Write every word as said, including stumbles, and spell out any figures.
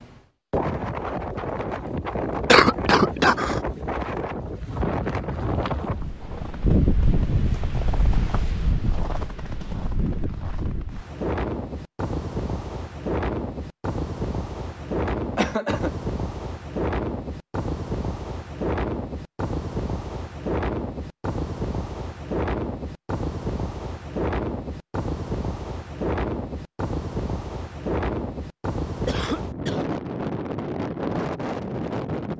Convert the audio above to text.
(no speech)